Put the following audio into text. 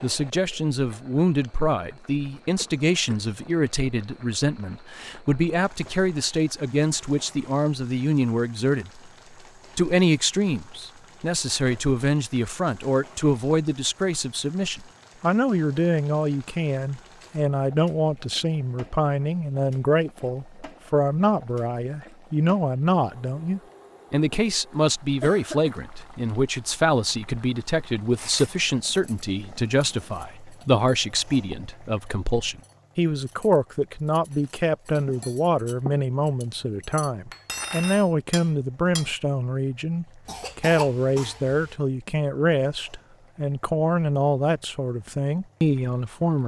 the suggestions of wounded pride, the instigations of irritated resentment, would be apt to carry the states against which the arms of the Union were exerted to any extremes necessary to avenge the affront or to avoid the disgrace of submission. I know you're doing all you can, and I don't want to seem repining and ungrateful, for I'm not, Beriah. You know I'm not, don't you? And the case must be very flagrant, in which its fallacy could be detected with sufficient certainty to justify the harsh expedient of compulsion. He was a cork that could not be kept under the water many moments at a time. And now we come to the Brimstone region. Cattle raised there till you can't rest, and corn and all that sort of thing. On a former